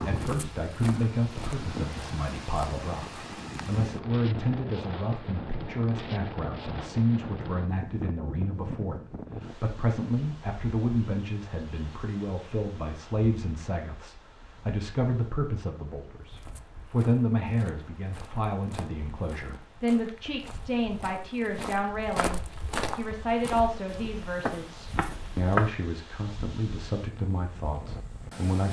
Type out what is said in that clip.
At first, I couldn't make out the purpose of this mighty pile of rock, unless it were intended as a rough and picturesque background to the scenes which were enacted in the arena before it. But presently, after the wooden benches had been pretty well filled by slaves and Sagoths, I discovered the purpose of the boulders, for then the Mahars began to file into the enclosure. Then with cheeks stained by tears down railing, he recited also these verses. The hour she was constantly the subject of my thoughts, and when I